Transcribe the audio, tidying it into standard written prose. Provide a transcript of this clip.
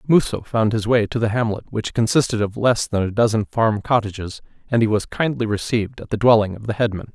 Musso found his way to the hamlet, which consisted of less than a dozen farm cottages, and he was kindly received at the dwelling of the headman.